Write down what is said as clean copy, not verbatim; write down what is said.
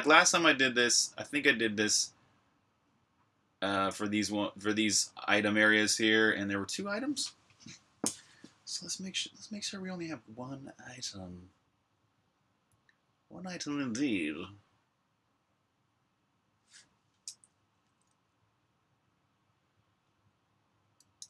Last time I did this, I think I did this for these item areas here, and there were 2 items. So let's make sure we only have 1 item. 1 item indeed.